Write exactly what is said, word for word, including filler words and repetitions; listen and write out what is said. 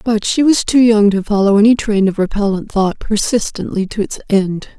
But she was too young to follow any train of repellent thought persistently to its end.